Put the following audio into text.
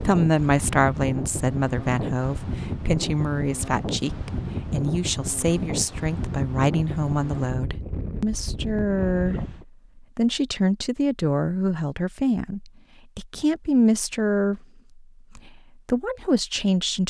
"Come then, my starveling," said Mother Van Hove, pinching Marie's fat cheek, "and you shall save your strength by riding home on the load." "Mr.—" Then she turned to the adorer who held her fan. "It can't be Mr.— the one who was changed into